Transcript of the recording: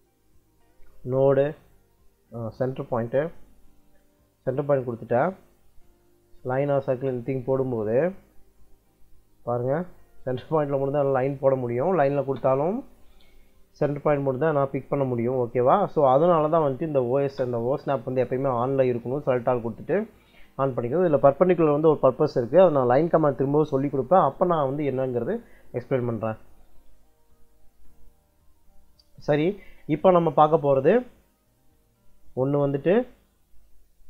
Node centre point centre point கொடுத்துட்டேன். Line R circle anything போடும்போது பாருங்கள், சென்டர் பாயிண்டில் மட்டும் தான் லைன் போட முடியும். லைனில் கொடுத்தாலும் சென்டர் பாயிண்ட் மட்டும் தான் நான் பிக் பண்ண முடியும். ஓகேவா? ஸோ அதனால தான் வந்துட்டு இந்த ஓஸ்னாப் வந்து எப்போயுமே ஆனில் இருக்கணும். செலக்ட் ஆல் கொடுத்துட்டு ஆன் பண்ணிக்கிறது. இதில் பர்பண்டிகுலர் வந்து ஒரு பர்பஸ் இருக்குது. அதை நான் லைன் கமாண்ட் திரும்பவும் சொல்லி கொடுப்பேன். அப்போ நான் வந்து என்னங்கிறது எக்ஸ்பிளைன் பண்ணுறேன். சரி, இப்போ நம்ம பார்க்க போகிறது ஒன்று வந்துட்டு